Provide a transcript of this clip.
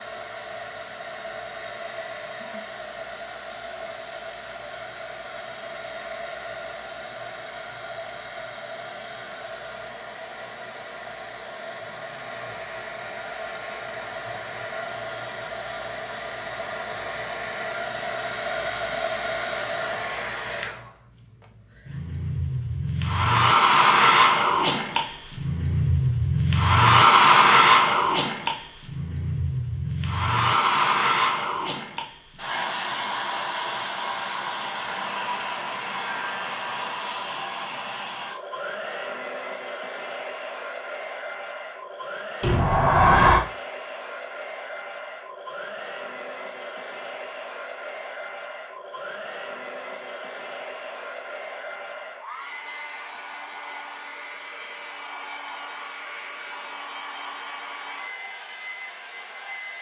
(no speech)